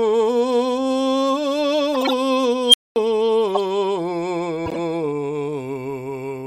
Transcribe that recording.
(no speech)